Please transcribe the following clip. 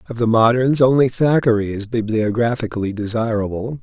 Of the moderns, only Thackeray is bibliographically desirable.